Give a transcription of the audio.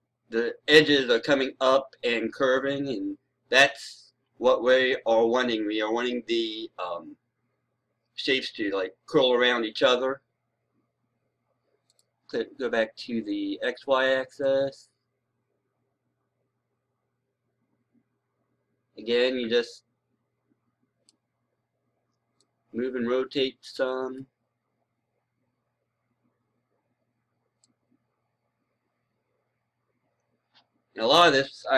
the edges are coming up and curving, and that's what we are wanting. We are wanting the shapes to like curl around each other. Go back to the XY axis. Again, you just move and rotate some. And a lot of this